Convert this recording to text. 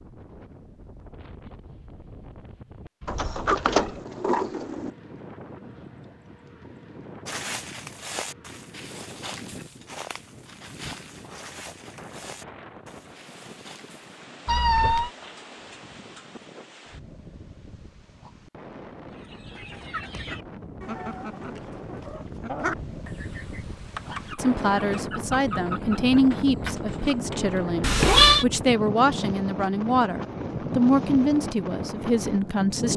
And platters beside them containing heaps of pig's chitterlings, which they were washing in the running water, the more convinced he was of his inconsistency.